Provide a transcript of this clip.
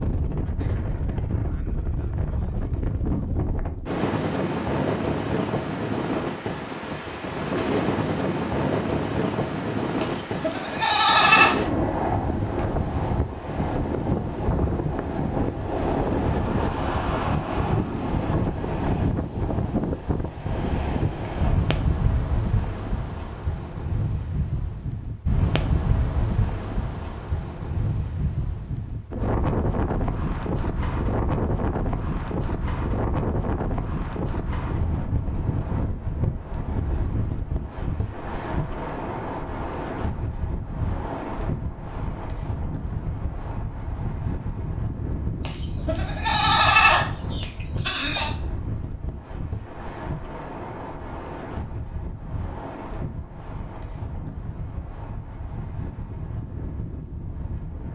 (no speech)